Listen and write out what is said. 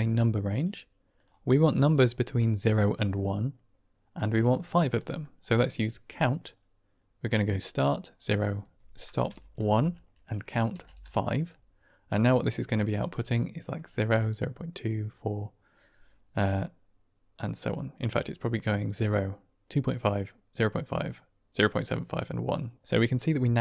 a number range. We want numbers between 0 and 1, and we want 5 of them. So let's use count. We're going to go start 0, stop 1, and count 5. And now what this is going to be outputting is like 0, 0.2, 4, and so on. In fact, it's probably going 0, 2.5, 0.5, 0.75, and 1. So we can see that we now